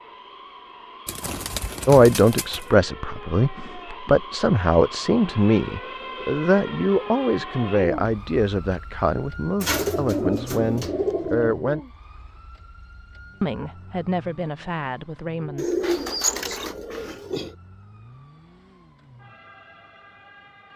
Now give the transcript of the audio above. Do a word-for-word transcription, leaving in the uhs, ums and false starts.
Or I don't express it properly, but somehow it seemed to me that you always convey ideas of that kind with most eloquence when, er, when... Humming had never been a fad with Raymond.